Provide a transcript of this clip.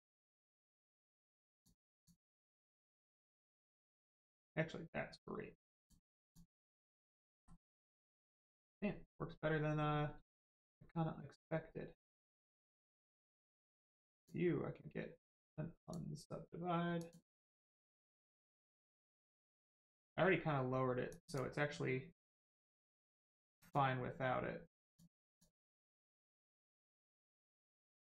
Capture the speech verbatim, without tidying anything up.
Actually, that's great. Man, works better than uh, I kind of expected. You, I can get an unsubdivide. I already kind of lowered it, so it's actually fine without it.